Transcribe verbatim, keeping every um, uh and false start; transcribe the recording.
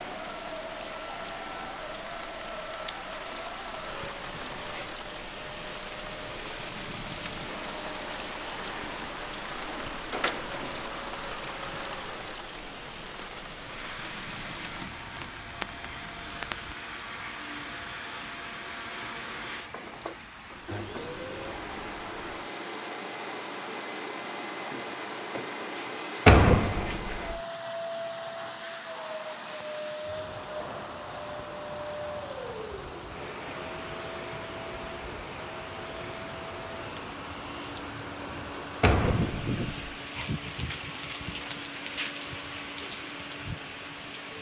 (no speech)